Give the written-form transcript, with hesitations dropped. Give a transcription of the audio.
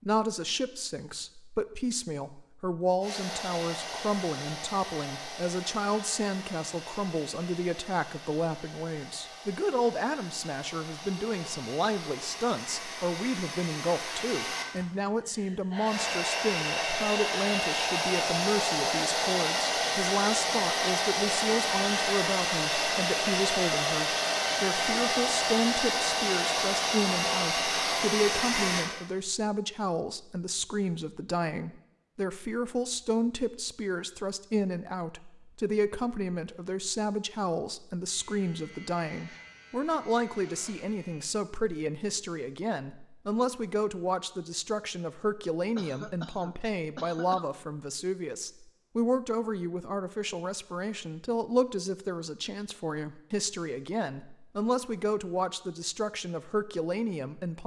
not as a ship sinks, but piecemeal, her walls and towers crumbling and toppling as a child's sandcastle crumbles under the attack of the lapping waves. The good old Atom Smasher has been doing some lively stunts, or we'd have been engulfed too, and now it seemed a monstrous thing that proud Atlantis should be at the mercy of these hordes. His last thought was that Lucille's arms were about him, and that he was holding her. Their fearful stone-tipped spears thrust in and out, to the accompaniment of their savage howls and the screams of the dying. Their fearful stone-tipped spears thrust in and out, to the accompaniment of their savage howls and the screams of the dying. We're not likely to see anything so pretty in history again, unless we go to watch the destruction of Herculaneum in Pompeii by lava from Vesuvius. We worked over you with artificial respiration till it looked as if there was a chance for you. History again, unless we go to watch the destruction of Herculaneum in Pompeii.